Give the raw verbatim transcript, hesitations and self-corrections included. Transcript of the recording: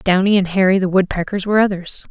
Downy and Hairy the Woodpeckers were others.